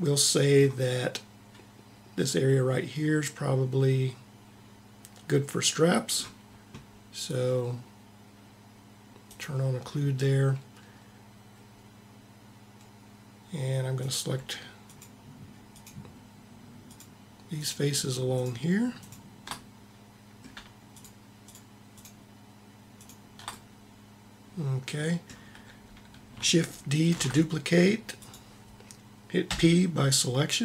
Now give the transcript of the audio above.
we'll say that this area right here is probably good for straps. So turn on occlude there. And I'm going to select these faces along here. Okay. Shift D to duplicate. Hit P by selection.